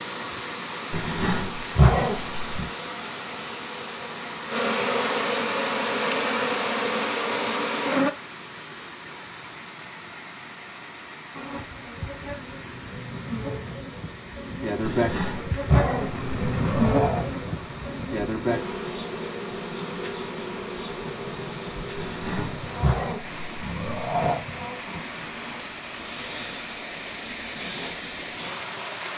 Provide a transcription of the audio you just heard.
Yeah, they're back. Yeah, they're back.